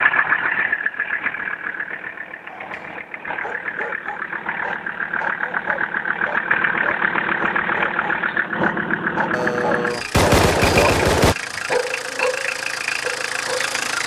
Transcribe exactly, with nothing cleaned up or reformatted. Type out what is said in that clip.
(no speech)